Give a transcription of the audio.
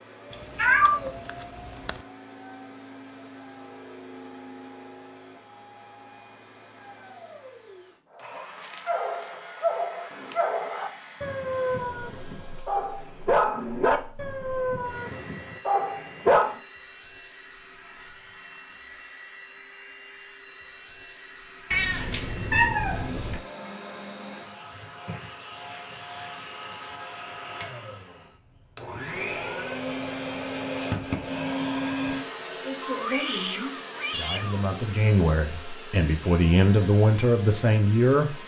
Died in the month of January, and before the end of the winter of the same year,